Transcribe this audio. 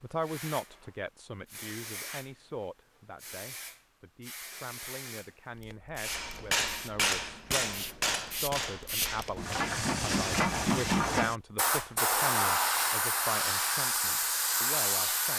But I was not to get summit views of any sort that day. The deep trampling near the canyon head, where the snow was strange, started an avalanche as I swished down to the foot of the canyon as if by enchantment. The way I sank